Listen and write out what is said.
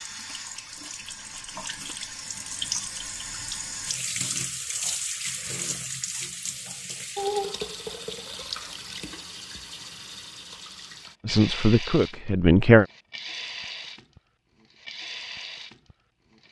Presents for the cook had been carried.